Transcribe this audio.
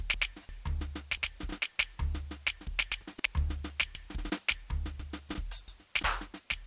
(no speech)